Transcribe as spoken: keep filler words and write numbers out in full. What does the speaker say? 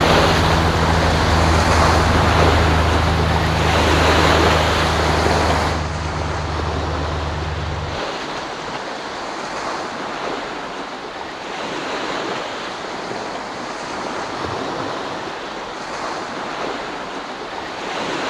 (no speech)